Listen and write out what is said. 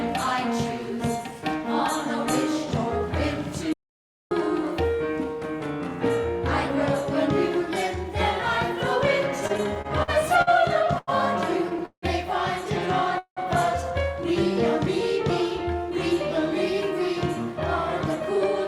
(no speech)